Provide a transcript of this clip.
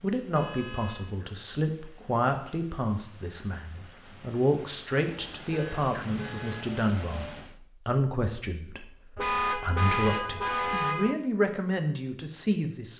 Would it not be possible to slip quietly past this man and walk straight to the apartments of Mr. Dunbar, unquestioned, uninterrupted? I really recommend you to see this